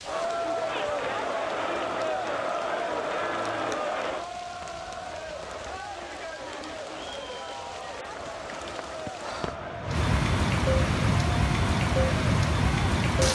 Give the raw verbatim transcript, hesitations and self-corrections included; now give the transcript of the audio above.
(no speech)